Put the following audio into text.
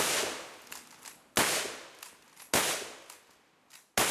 (no speech)